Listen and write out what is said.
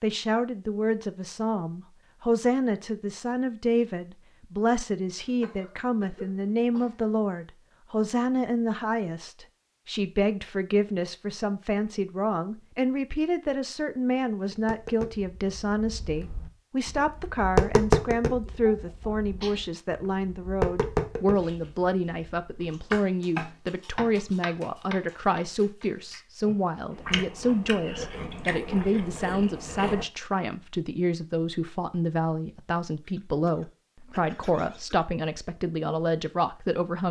They shouted the words of a psalm, Hosanna to the Son of David. Blessed is he that cometh in the name of the Lord. Hosanna in the highest. She begged forgiveness for some fancied wrong, and repeated that a certain man was not guilty of dishonesty. We stopped the car and scrambled through the thorny bushes that lined the road. Whirling the bloody knife up at the imploring youth, the victorious Magua uttered a cry so fierce, so wild, and yet so joyous, that it conveyed the sounds of savage triumph to the ears of those who fought in the valley 1,000 feet below. Cried Cora, stopping unexpectedly on a ledge of rock that overhung